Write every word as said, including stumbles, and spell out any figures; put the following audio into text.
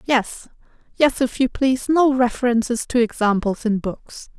Yes. Yes, if you please, no references to examples in books.